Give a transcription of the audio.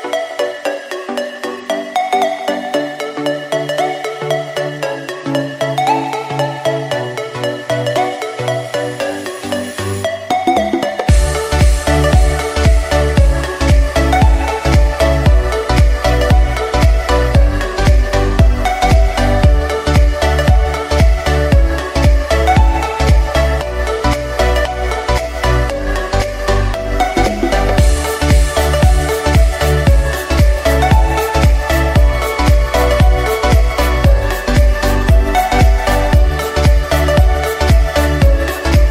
(no speech)